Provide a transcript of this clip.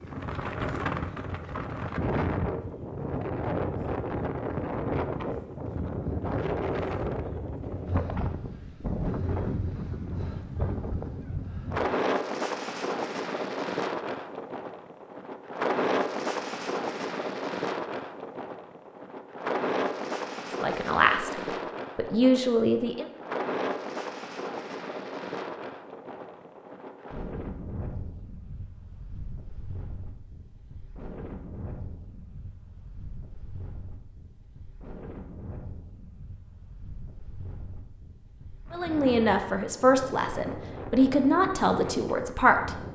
Like an elastic, but usually the willingly enough for his first lesson, but he could not tell the two words apart.